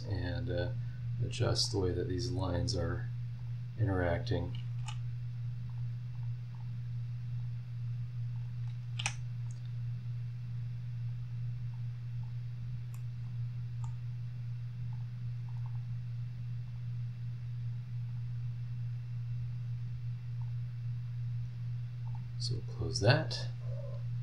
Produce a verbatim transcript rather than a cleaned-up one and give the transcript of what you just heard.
and uh, adjust the way that these lines are interacting. So we'll close that.